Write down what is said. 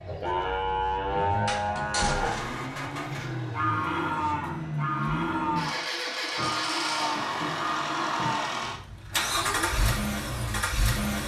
(no speech)